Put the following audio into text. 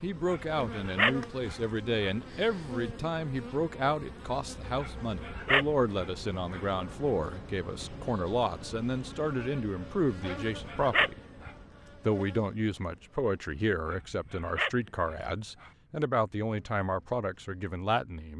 He broke out in a new place every day, and every time he broke out, it cost the house money. The Lord let us in on the ground floor, gave us corner lots, and then started in to improve the adjacent property. Though we don't use much poetry here, except in our streetcar ads, and about the only time our products are given Latin names.